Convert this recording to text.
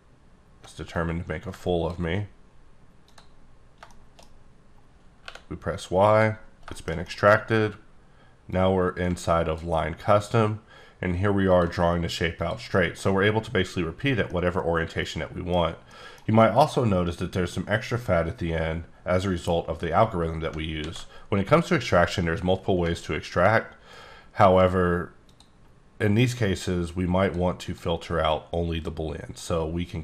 is determined to make a fool of me. We press Y, it's been extracted. Now we're inside of line custom, and here we are drawing the shape out straight. So we're able to basically repeat it whatever orientation that we want. You might also notice that there's some extra fat at the end as a result of the algorithm that we use. When it comes to extraction, there's multiple ways to extract. However, in these cases, we might want to filter out only the blend, so we can